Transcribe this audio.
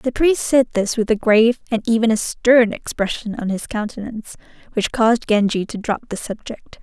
The priest said this with a grave and even a stern expression on his countenance, which caused Genji to drop the subject.